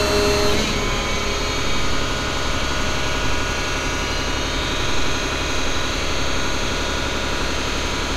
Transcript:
(no speech)